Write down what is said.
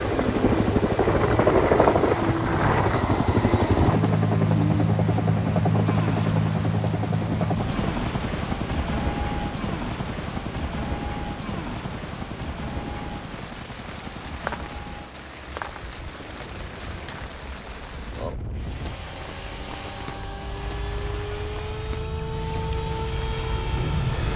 (no speech)